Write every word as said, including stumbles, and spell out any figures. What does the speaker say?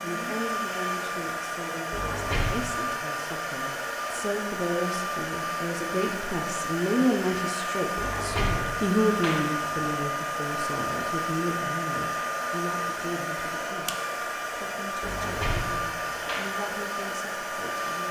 So for the rest of it, there was a great press, and many a mighty stroke with the sword. He hauled me below the foreside, and took me at the hand, and out the kingdom to the king. Took him to a gentleman, and that he was a